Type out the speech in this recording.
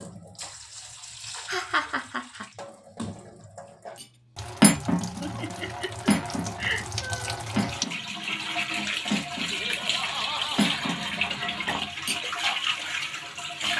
(no speech)